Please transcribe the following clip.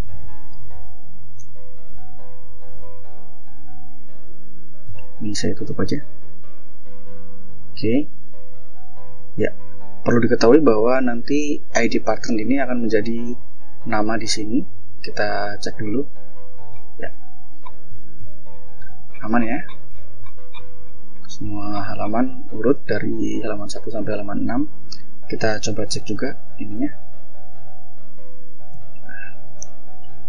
Ini saya tutup aja. Oke. Ya, perlu diketahui bahwa nanti ID partner ini akan menjadi nama di sini. Kita cek dulu. Ya. Aman ya. Semua halaman urut dari halaman 1 sampai halaman 6. Kita coba cek juga ininya.